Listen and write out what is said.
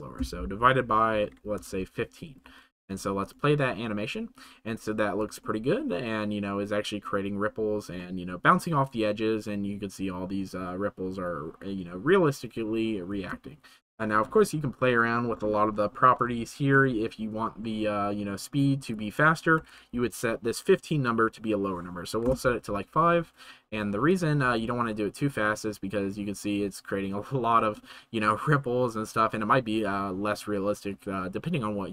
lower. So divided by, let's say, 15. And so let's play that animation. And so that looks pretty good, and, you know, is actually creating ripples and, you know, bouncing off the edges, and you can see all these ripples are, you know, realistically reacting. And now, of course, you can play around with a lot of the properties here. If you want the, you know, speed to be faster, you would set this 15 number to be a lower number. So we'll set it to like 5. And the reason you don't want to do it too fast is because you can see it's creating a lot of, you know, ripples and stuff. And it might be less realistic depending on what